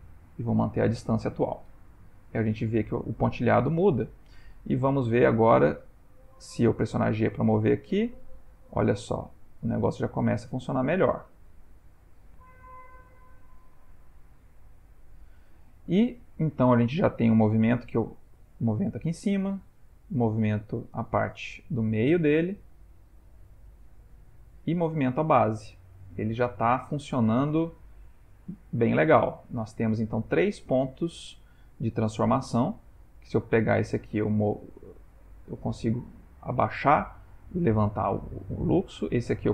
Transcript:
e vou manter a distância atual. Aí a gente vê que o pontilhado muda. E vamos ver agora, se eu pressionar G para mover aqui, olha só, o negócio já começa a funcionar melhor. E então a gente já tem um movimento que eu movimento aqui em cima, movimento a parte do meio dele e movimento a base. Ele já está funcionando bem legal. Nós temos então 3 pontos de transformação. Se eu pegar esse aqui, eu consigo abaixar e levantar o luxo. Esse aqui eu